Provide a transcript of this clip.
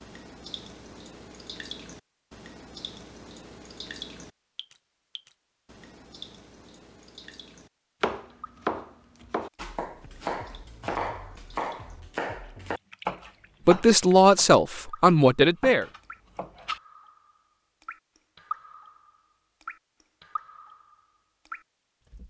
But this law itself, on what did it bear?